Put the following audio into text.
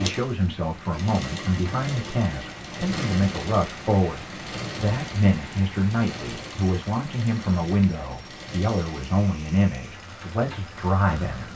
He shows himself for a moment from behind the cask, attempting to make a rush forward. That minute, Mr. Knightley, who was watching him from a window, the other was only an image, lets drive at him.